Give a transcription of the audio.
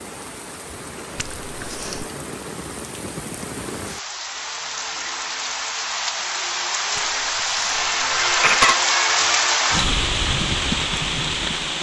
(no speech)